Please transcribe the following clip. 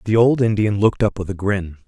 The old Indian looked up with a grin.